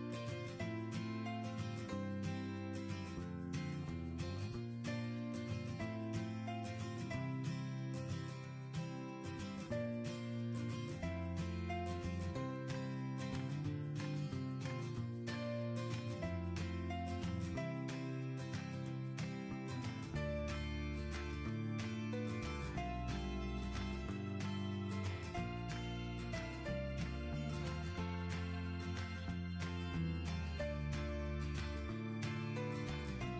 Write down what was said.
(no speech)